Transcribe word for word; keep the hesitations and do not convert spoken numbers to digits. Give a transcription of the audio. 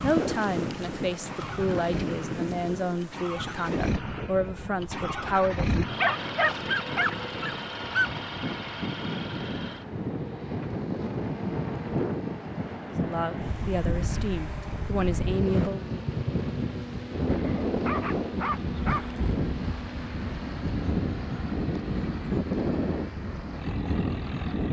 No time can efface the cruel ideas of a man's own foolish conduct, or of affronts which cowardly is love, the other esteem. The one is amiable,